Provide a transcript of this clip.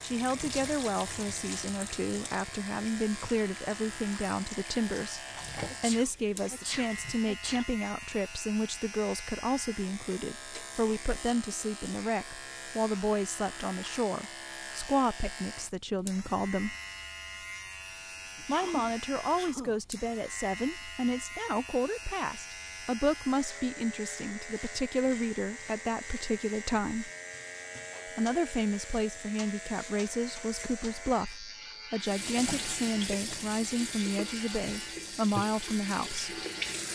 She held together well for a season or two after having been cleared of everything down to the timbers, and this gave us the chance to make camping out trips in which the girls could also be included, for we put them to sleep in the wreck, while the boys slept on the shore. Squaw picnics, the children called them. My monitor always goes to bed at 7, and it's now 1:15. A book must be interesting to the particular reader at that particular time. Another famous place for handicap races was Cooper's Bluff, a gigantic sandbank rising from the edge of the bay, a mile from the house.